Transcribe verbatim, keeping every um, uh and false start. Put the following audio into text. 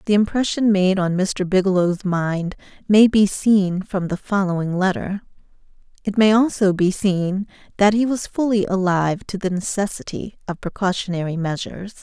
The impression made on Mister Bigelow's mind may be seen from the following letter. It may also be seen that he was fully alive to the necessity of precautionary measures.